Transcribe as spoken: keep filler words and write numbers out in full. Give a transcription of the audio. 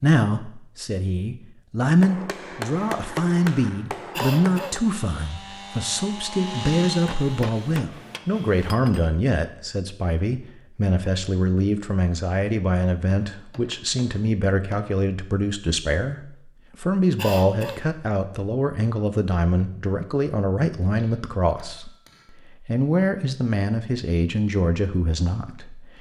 "Now," said he, "Lyman, draw a fine bead, but not too fine, for Soapstick bears up her ball well." "No great harm done yet," said Spivey, manifestly relieved from anxiety by an event which seemed to me better calculated to produce despair. Firmby's ball had cut out the lower angle of the diamond directly on a right line with the cross. And where is the man of his age in Georgia who has not?